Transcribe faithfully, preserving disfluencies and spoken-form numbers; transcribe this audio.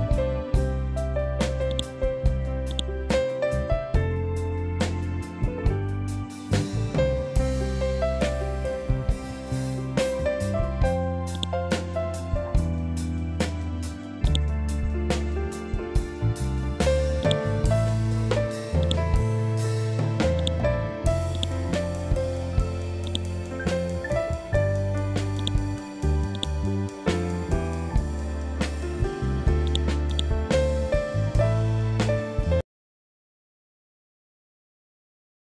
(no speech)